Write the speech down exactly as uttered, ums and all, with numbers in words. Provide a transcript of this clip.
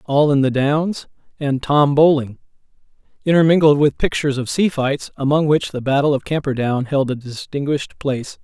All in the Downs, and Tom Bowling, intermingled with pictures of sea fights, among which the Battle of Camperdown held a distinguished place.